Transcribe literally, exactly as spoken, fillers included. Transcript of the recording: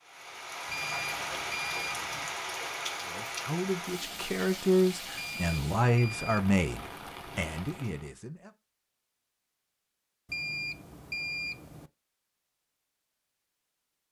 Out of which characters and lives are made, and it is an episode.